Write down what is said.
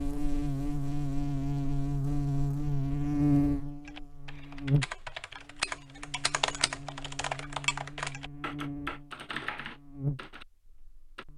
(no speech)